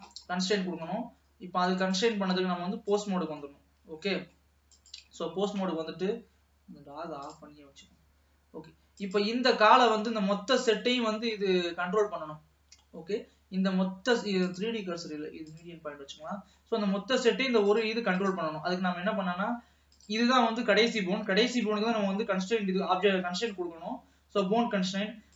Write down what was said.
Constraint கொடுக்கணும். இப்போ அது கன்ஸ்ட்ரெயின்ட் பண்ணதுக்கு நம்ம வந்து போஸ்ட் மோடுக்கு வந்துடணும். ஓகே, ஸோ போஸ்ட் மோடுக்கு வந்துட்டு இந்த டாக் ஆஃப் பண்ணி வச்சுக்கணும். ஓகே, இப்போ இந்த காலை வந்து இந்த மொத்த செட்டையும் வந்து இது கண்ட்ரோல் பண்ணணும். ஓகே, இந்த மொத்த 3D கர்சர் இல்லை, இது மீடியன் பாயிண்ட் வச்சுக்கலாம். ஸோ அந்த மொத்த செட்டையும் இந்த ஒரு இது கண்ட்ரோல் பண்ணணும். அதுக்கு நம்ம என்ன பண்ணோம்னா, இதுதான் வந்து கடைசி போனுக்கு தான் நம்ம வந்து கன்ஸ்ட்ரெயின்ட் இது ஆப்ஜெக்ட் கன்ஸ்ட்ரெயின்ட் கொடுக்கணும். So phone constraint